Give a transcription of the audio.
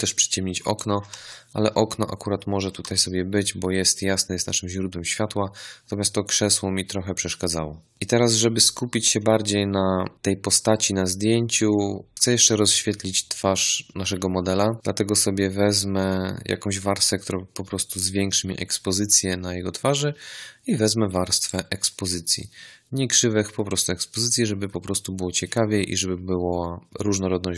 też przyciemnić okno, ale okno akurat może tutaj sobie być, bo jest jasne, jest naszym źródłem światła, natomiast to krzesło mi trochę przeszkadzało. I teraz, żeby skupić się bardziej na tej postaci na zdjęciu, chcę jeszcze rozświetlić twarz naszego modela, dlatego sobie wezmę jakąś warstwę, która po prostu zwiększy mi ekspozycję na jego twarzy i wezmę warstwę ekspozycji. Nie krzywek, po prostu ekspozycji, żeby po prostu było ciekawiej i żeby była różnorodność